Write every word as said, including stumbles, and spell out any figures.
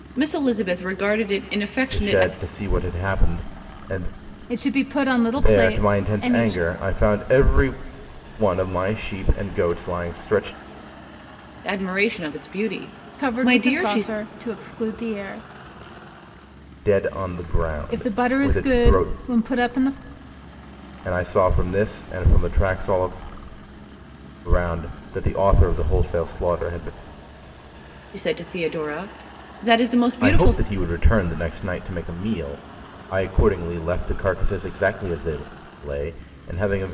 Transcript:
Miss Elizabeth regarded it in affectionate... shed to see what had happened, and... It should be put on little there, plates. To my intense anger, I found every one of my sheep and goats lying stretched... admiration of its beauty. Covered my with dear, the saucer she's... to exclude the air. Dead on the ground. If the butter is good, throat. when put up in the... And I saw from this, and from the tracks all around, that the author of the wholesale slaughter had been... He said to Theodora, that is the most beautiful... I hoped that he would return the next night to make a meal. I accordingly left the carcasses exactly as they lay, and having a